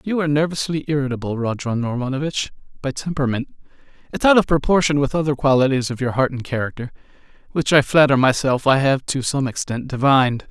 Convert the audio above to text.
You are nervously irritable, Rodron Normanovich, by temperament. It's out of proportion with other qualities of your heart and character, which I flatter myself I have to some extent divined.